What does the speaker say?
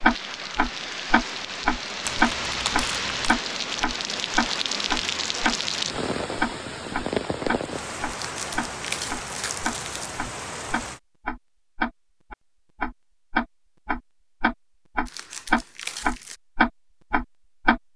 (no speech)